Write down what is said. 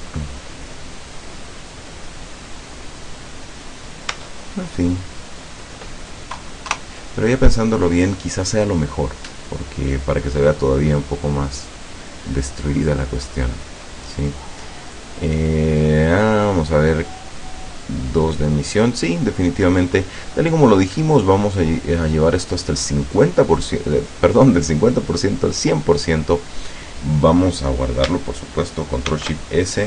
En fin. Pero ya pensándolo bien, quizás sea lo mejor, porque para que se vea todavía un poco más destruida la cuestión, ¿sí? Vamos a ver 2 de emisión. Sí, definitivamente, tal y como lo dijimos, vamos a llevar esto hasta el 50%, perdón, del 50% al 100%. Vamos a guardarlo, por supuesto, Control Shift S,